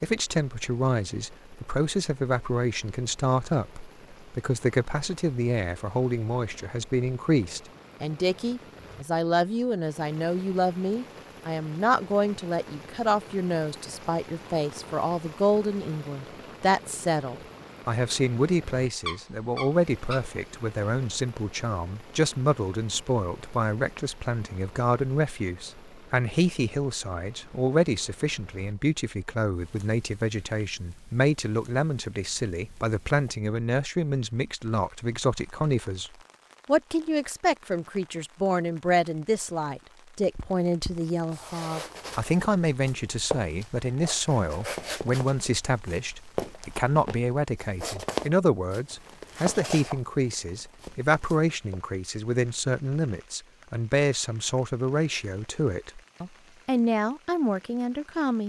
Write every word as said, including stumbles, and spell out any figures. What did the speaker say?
If its temperature rises, the process of evaporation can start up, because the capacity of the air for holding moisture has been increased. And Dickie, as I love you and as I know you love me, I am not going to let you cut off your nose to spite your face for all the gold in England. That's settled. I have seen woody places that were already perfect with their own simple charm, just muddled and spoilt by a reckless planting of garden refuse, and heathy hillsides, already sufficiently and beautifully clothed with native vegetation, made to look lamentably silly by the planting of a nurseryman's mixed lot of exotic conifers. What can you expect from creatures born and bred in this light? Dick pointed to the yellow fog. I think I may venture to say that in this soil, when once established, it cannot be eradicated. In other words, as the heat increases, evaporation increases within certain limits and bears some sort of a ratio to it. And now I'm working under Kami.